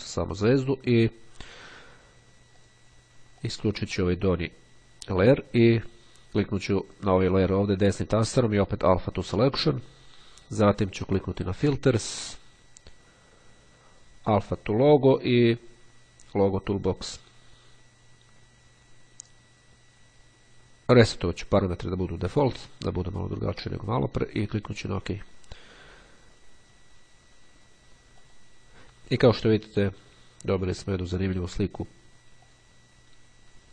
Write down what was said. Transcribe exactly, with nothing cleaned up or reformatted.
samo zvezdu i isključit ću ovaj donji layer i kliknut ću na ovaj layer ovdje desnim tasterom i opet Alpha to Selection. Zatim ću kliknuti na Filters, Alpha to Logo i Logo Toolbox. Resetovat ću parametre da budu default, da budu malo drugačije nego malo pre i kliknut ću na OK. I kao što vidite, dobili smo jednu zanimljivu sliku